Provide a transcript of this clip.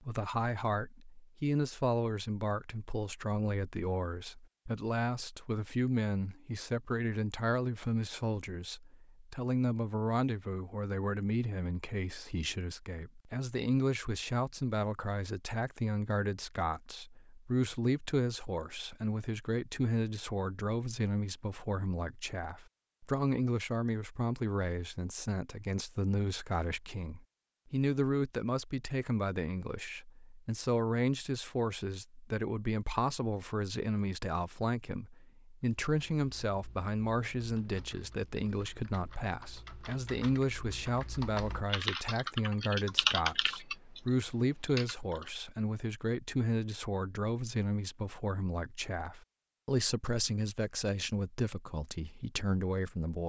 With a high heart, he and his followers embarked and pulled strongly at the oars. At last, with a few men, he separated entirely from his soldiers, telling them of a rendezvous where they were to meet him in case he should escape. As the English with shouts and battle cries attacked the unguarded Scots, Bruce leaped to his horse, and with his great two-handed sword drove his enemies before him like chaff. A strong English army was promptly raised and sent against the new Scottish king. He knew the route that must be taken by the English, and so arranged his forces that it would be impossible for his enemies to outflank him, entrenching himself behind marshes and ditches that the English could not pass. As the English with shouts and battle cries attacked the unguarded Scots, Bruce leaped to his horse, and with his great two-handed sword drove his enemies before him like chaff. Suppressing his vexation with difficulty, he turned away from the boy.